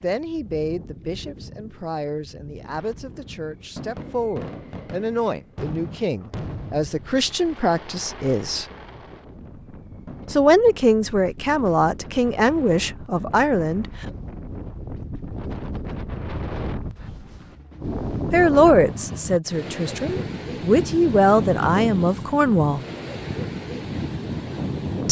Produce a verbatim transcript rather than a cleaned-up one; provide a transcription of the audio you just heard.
Then he bade the bishops and priors and the abbots of the church step forward and anoint the new king, as the Christian practice is. So when the kings were at Camelot, King Anguish of Ireland, "Fair lords," said Sir Tristram, "wit ye well that I am of Cornwall.